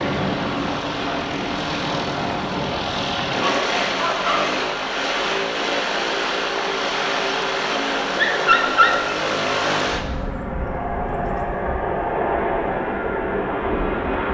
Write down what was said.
(no speech)